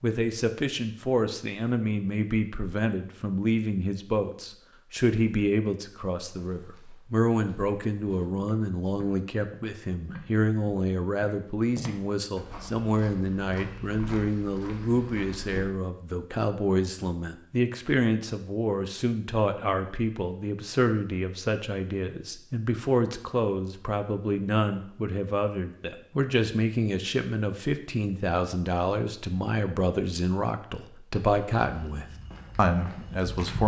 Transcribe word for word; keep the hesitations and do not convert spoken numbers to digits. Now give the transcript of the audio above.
With a sufficient force the enemy may be prevented from leaving his boats, should he be able to cross the river." Merwin broke into a run, and Longley kept with him, hearing only a rather pleasing whistle somewhere in the night, rendering the lugubrious air of "The Cowboy's Lament." The experience of war soon taught our people the absurdity of such ideas, and before its close probably none would have uttered them. "We're just making a shipment of fifteen thousand dollars to Meyer Brothers in Rockville, to buy cotton with." And, as was formerly